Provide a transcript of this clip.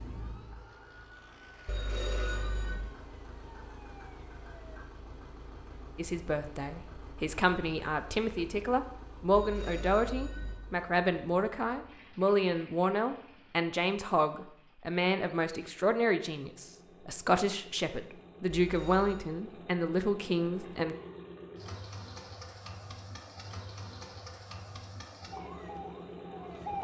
is his birthday. His company are Timothy Tickler, Morgan O'Doherty, MacRabin Mordecai, Mullion Warnell, and James Hogg, a man of most extraordinary genius, a Scottish shepherd, the Duke of Wellington, and the little kings and